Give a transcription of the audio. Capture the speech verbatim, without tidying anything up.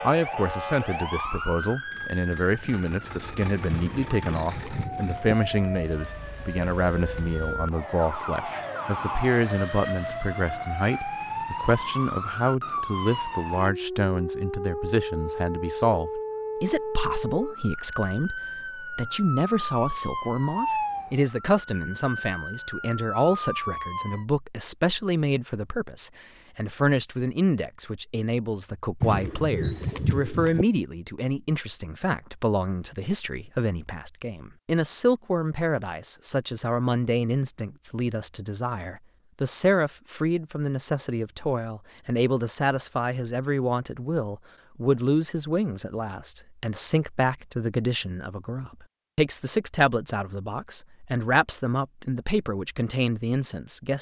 I of course assented to this proposal, and in a very few minutes the skin had been neatly taken off, and the famishing natives began a ravenous meal on the raw flesh. As the piers and abutments progressed in height, the question of how to lift the large stones into their positions had to be solved. "Is it possible," he exclaimed, "that you never saw a silkworm moth? It is the custom in some families to enter all such records in a book especially made for the purpose, and furnished with an index which enables the Kokwai player to refer immediately to any interesting fact belonging to the history of any past game. In a silkworm paradise, such as our mundane instincts lead us to desire, the seraph, freed from the necessity of toil, and able to satisfy his every want at will, would lose his wings at last, and sink back to the condition of a grub." Takes the six tablets out of the box, and wraps them up in the paper which contained the incense, guessing